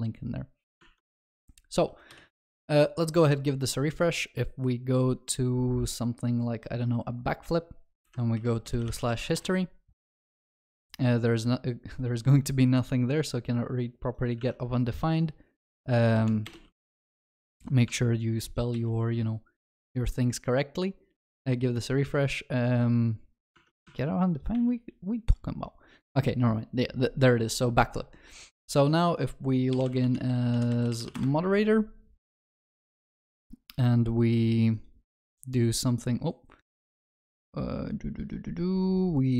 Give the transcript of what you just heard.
link in there. So let's go ahead and give this a refresh. If we go to something like, I don't know, a backflip, and we go to /history, there's going to be nothing there, so I cannot read property get of undefined. Make sure you spell your, your things correctly. Give this a refresh. Get of undefined, we talking about. Okay, never mind. There it is. So backflip. So now if we log in as moderator and we do something, we